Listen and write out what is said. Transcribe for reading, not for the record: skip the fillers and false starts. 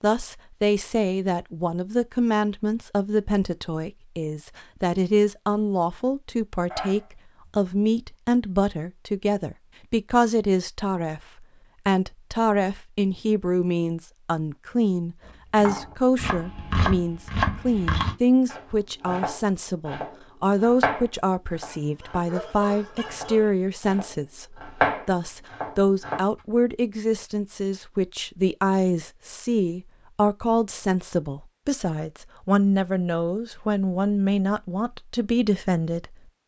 Thus they say that one of the commandments of the Pentateuch is that it is unlawful to partake of meat and butter together, because it is taref, and taref in Hebrew means unclean, as kosher means clean. Things which are sensible are those which are perceived by the 5 exterior senses. Thus those outward existences which the eyes see are called sensible. Besides, one never knows when one may not want to be defended.